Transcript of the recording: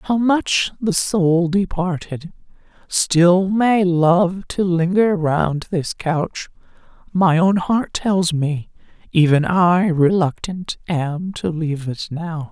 how much the soul departed still may love to linger round this couch. My own heart tells me, even I reluctant am to leave it now.